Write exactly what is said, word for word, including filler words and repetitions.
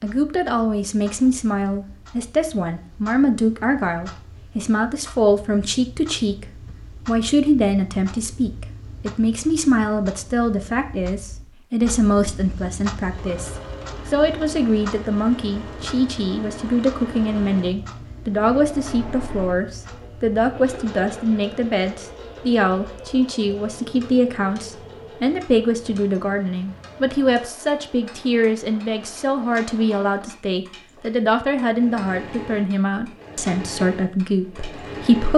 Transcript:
A group that always makes me smile is this one, Marmaduke Argyle. His mouth is full from cheek to cheek. Why should he then attempt to speak? It makes me smile, but still the fact is, it is a most unpleasant practice. So it was agreed that the monkey, Chi-Chi, was to do the cooking and mending, the dog was to sweep the floors, the duck was to dust and make the beds, the owl, Choo-Choo, was to keep the accounts, and the pig was to do the gardening. But he wept such big tears and begged so hard to be allowed to stay that the doctor hadn't the heart to turn him out, sent sort of goop. He